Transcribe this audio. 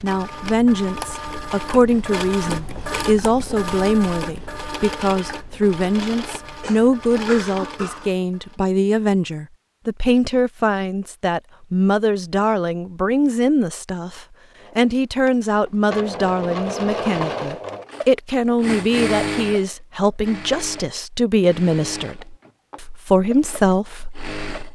Now, vengeance, according to reason, is also blameworthy, because through vengeance, no good result is gained by the avenger. The painter finds that Mother's Darling brings in the stuff, and he turns out Mother's Darling's mechanical. It can only be that he is helping justice to be administered. For himself,